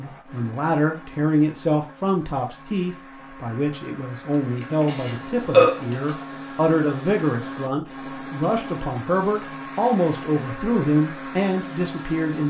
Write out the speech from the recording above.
and the latter tearing itself from Top's teeth, by which it was only held by the tip of its ear, uttered a vigorous grunt, rushed upon Herbert, almost overthrew him, and disappeared in